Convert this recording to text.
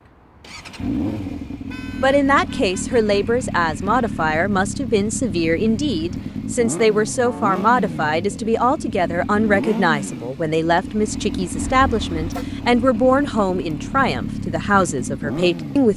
But in that case, her labors as modifier must have been severe indeed, since they were so far modified as to be altogether unrecognizable when they left Miss Chicky's establishment and were borne home in triumph to the houses of her patrons.